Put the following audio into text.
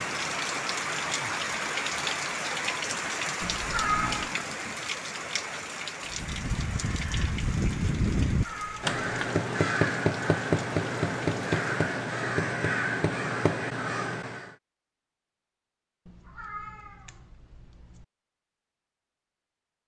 (no speech)